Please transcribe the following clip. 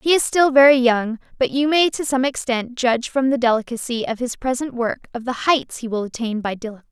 He is still very young, but you may to some extent judge from the delicacy of his present work of the heights he will attain by diligence.